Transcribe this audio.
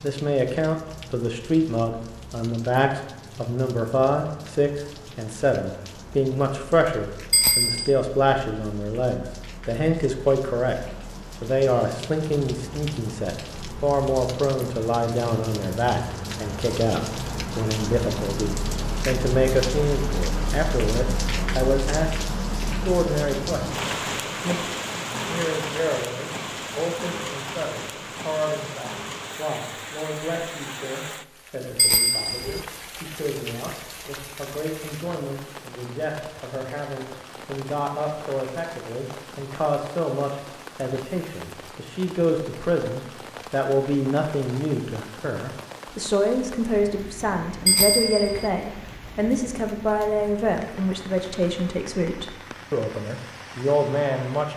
This may account for the street mud on the backs of number 5, 6, and 7 being much fresher than the stale splashes on their legs. The hint is quite correct, for they are a slinking, sneaking set, far more prone to lie down on their back and kick out when in difficulty than to make a swimming pool. After which, I was asked an ordinary question. Here is Gerald, open and settled, hard and fast. Why? Lord bless you, sir, said the police officer. She showed me out with a great enjoyment of the jest of her having been got up so effectively and caused so much agitation. If she goes to prison, that will be nothing new to her. The soil is composed of sand and red or yellow clay, and this is covered by a layer of earth from which the vegetation takes root. Opener, the old man, much